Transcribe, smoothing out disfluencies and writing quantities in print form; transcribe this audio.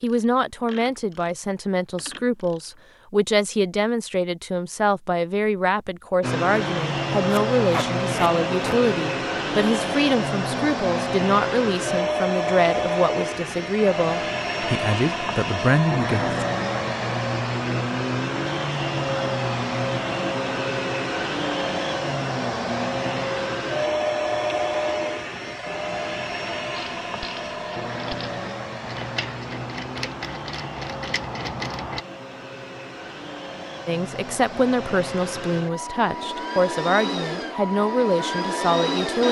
He was not tormented by sentimental scruples, which, as he had demonstrated to himself by a very rapid course of argument, had no relation to solid utility, but his freedom from scruples did not release him from the dread of what was disagreeable. He added that the brandy would get things except when their personal spleen was touched. Course of argument had no relation to solid utility.